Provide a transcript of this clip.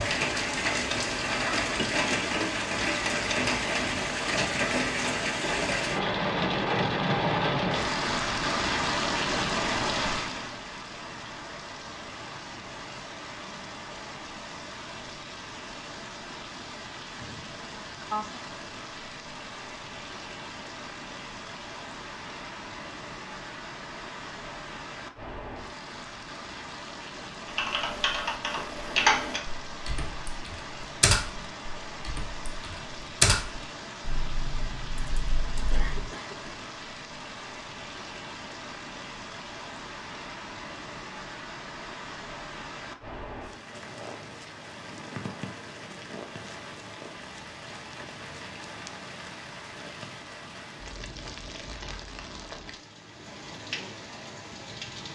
(no speech)